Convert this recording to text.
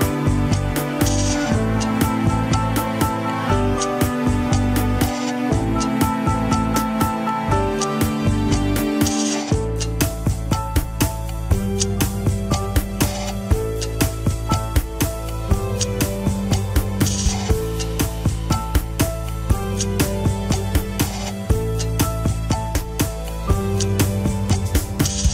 (no speech)